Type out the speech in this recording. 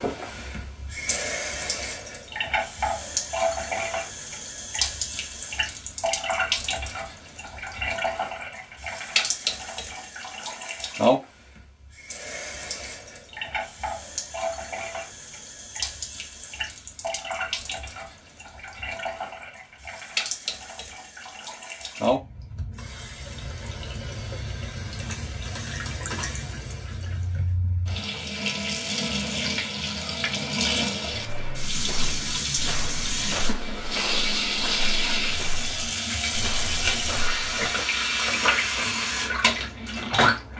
No. No.